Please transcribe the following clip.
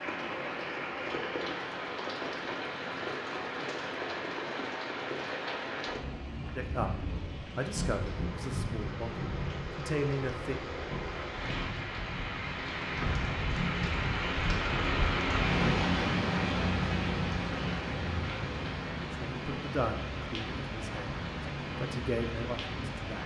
Next up, I discovered it was a small bottle containing a thick so he put the diamond in his hand, but he gave no utterance to that.